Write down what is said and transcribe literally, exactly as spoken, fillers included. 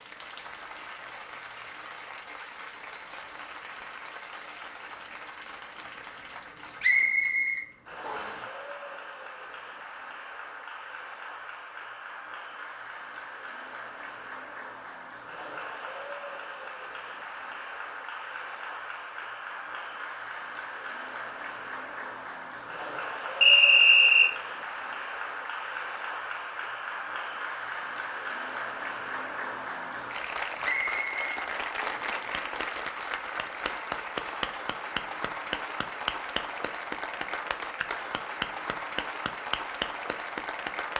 (no speech)